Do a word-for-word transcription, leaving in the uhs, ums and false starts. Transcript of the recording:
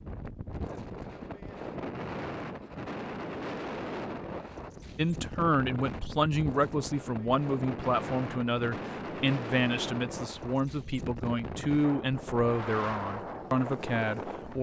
Then turned and went plunging recklessly from one moving platform to another, and vanished amidst the swarms of people going to and fro thereon. In front of a cad,